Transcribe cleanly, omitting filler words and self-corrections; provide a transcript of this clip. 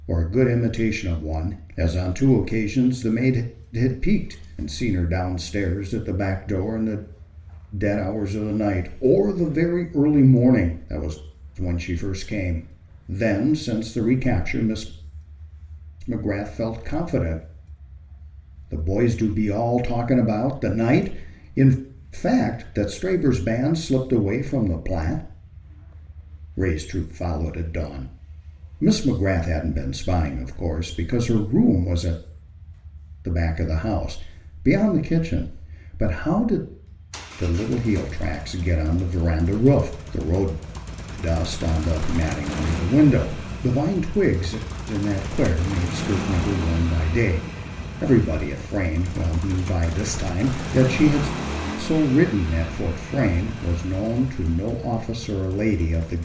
or a good imitation of one, as on 2 occasions the maid had peeked and seen her downstairs at the back door in the dead hours of the night, or the very early morning. That was when she first came. Then, since the recapture, Miss McGrath felt confident. The boys do be all talking about the night, in fact, that Straber's band slipped away from the Platte. Ray's troop followed at dawn. Miss McGrath hadn't been spying, of course, because her room was at the back of the house, beyond the kitchen. But how did the little heel tracks get on the veranda roof? The road dust on the matting under the window. The vine twigs in that clear made skirt number 1 by day. Everybody at Frayne, knew by this time that she had so ridden at Fort Frayne was known to no officer or lady of the